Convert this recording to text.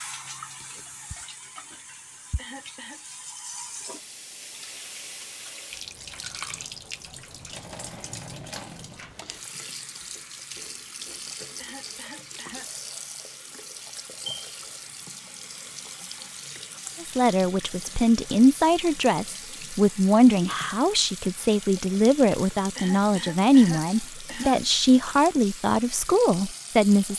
This letter, which was pinned inside her dress, with wondering how she could safely deliver it without the knowledge of anyone, that she hardly thought of school, said Mrs.